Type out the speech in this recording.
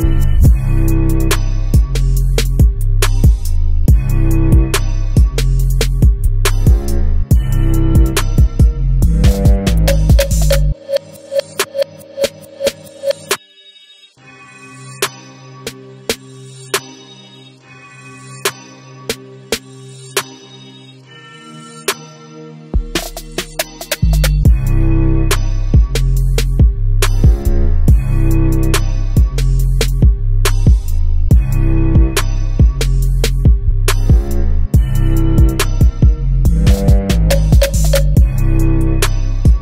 (no speech)